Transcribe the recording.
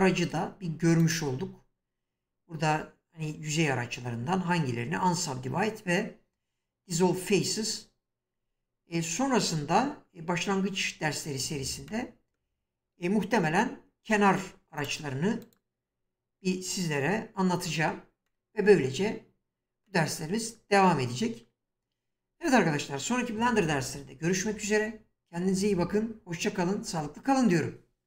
aracı da bir görmüş olduk. Burada hani yüzey araçlarından hangilerini? Unsubdivide ve Dissolve Faces. Sonrasında başlangıç dersleri serisinde muhtemelen kenar araçlarını bir sizlere anlatacağım. Ve böylece bu derslerimiz devam edecek. Evet arkadaşlar, sonraki Blender derslerinde görüşmek üzere. Kendinize iyi bakın, hoşça kalın, sağlıklı kalın diyorum.